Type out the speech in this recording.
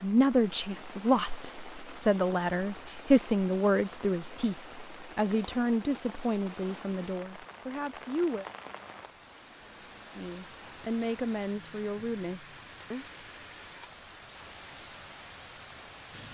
"Another chance lost," said the latter, hissing the words through his teeth, as he turned disappointedly from the door. "Perhaps you will and make amends for your rudeness."